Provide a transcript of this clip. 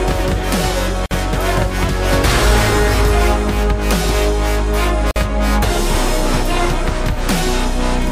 (no speech)